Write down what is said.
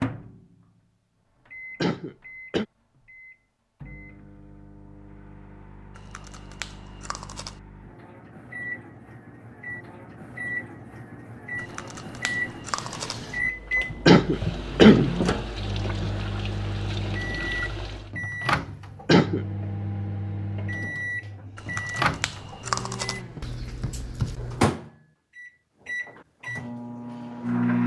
(no speech)